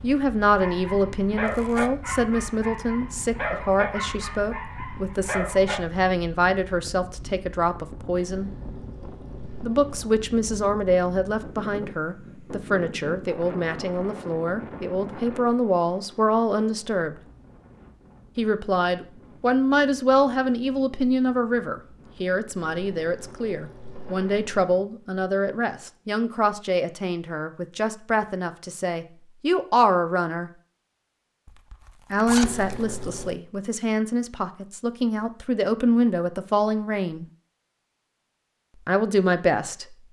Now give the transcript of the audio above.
"You have not an evil opinion of the world?" said Miss Middleton, sick at heart as she spoke, with the sensation of having invited herself to take a drop of poison. The books which Mrs. Armadale had left behind her, the furniture, the old matting on the floor, the old paper on the walls, were all undisturbed. He replied, "One might as well have an evil opinion of a river. Here it's muddy, there it's clear. One day troubled, another at rest." Young Crossjay attained her, with just breath enough to say, "You are a runner!" Alan sat listlessly, with his hands in his pockets, looking out through the open window at the falling rain. "I will do my best,"